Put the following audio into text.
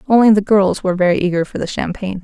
Only the girls were very eager for the champagne.